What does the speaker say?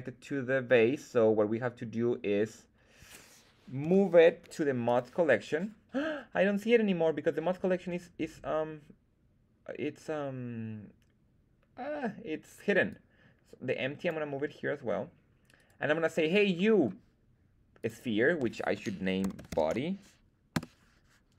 to the vase. So what we have to do is move it to the moth collection. I don't see it anymore because the moth collection it's hidden. So the empty, I'm gonna move it here as well, and I'm gonna say, hey, you sphere, which I should name body.